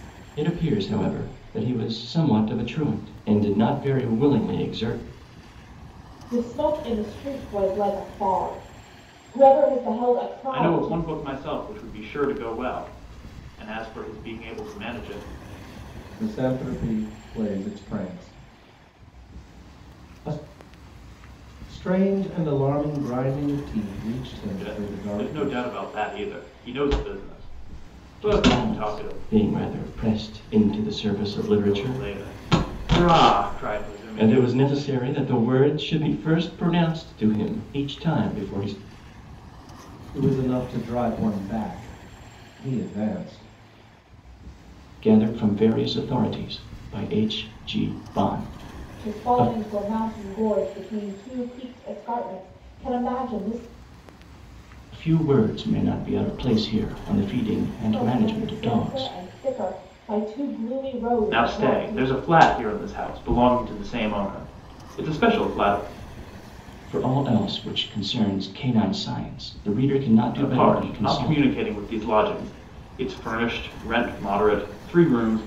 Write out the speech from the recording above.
It appears, however, that he was somewhat of a truant, and did not very willingly exert. The smoke in the street was like a fog. Whoever has beheld a crowd... I know of one book myself which would be sure to go well, and as for his being able to manage it... Misanthropy plays its pranks. A strange and alarming grinding of teeth reached him through the dark. There's no doubt about that either. He knows the business. But being rather pressed into the service of literature, and it was necessary that the words should be first pronounced to him each time before he... It was enough to drive one back. He advanced. Gathered from various authorities by H.G. Bond. To fall into a mountain gorge between two peaked escarpments, can imagine this... Few words may not be out of place here on the feeding and management of dogs. Now stay. There's a flat here in this house belonging to the same owner. It's a special flat. For all else which concerns canine science, the reader cannot do better than consult. Not communicating with these lodgings. It's furnished, rent moderate, 3 rooms,